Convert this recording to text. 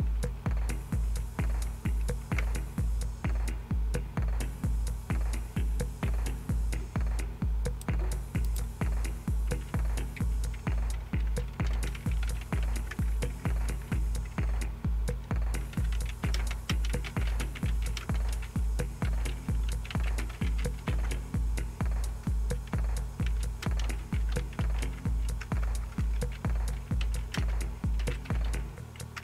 (no speech)